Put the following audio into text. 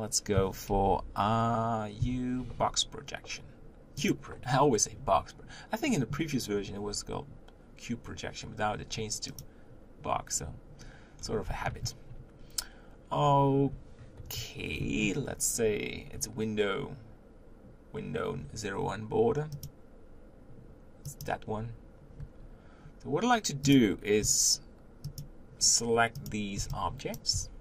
Let's go for RU box projection. Cube. I always say box. I think in the previous version it was called cube projection without the change to box. So sort of a habit. Okay, let's say it's a window 01 border. It's that one. So what I'd like to do is select these objects.